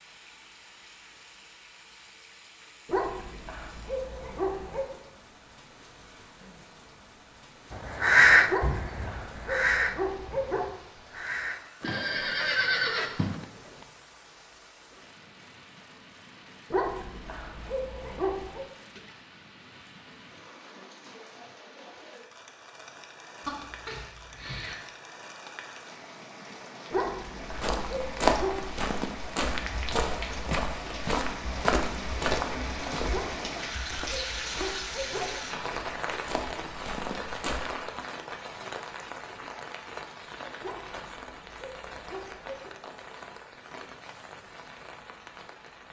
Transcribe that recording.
(no speech)